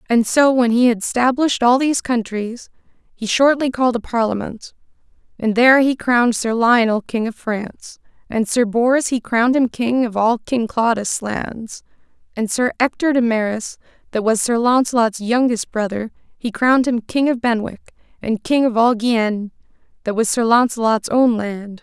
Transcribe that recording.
And so when he had established all these countries, he shortly called a parliament. And there he crowned Sir Lionel king of France, and Sir Bors he crowned him king of all King Claudas' lands. And Sir Ector de Maris, that was Sir Launcelot's youngest brother, he crowned him king of Benwick, and king of all Guienne, that was Sir Launcelot's own land.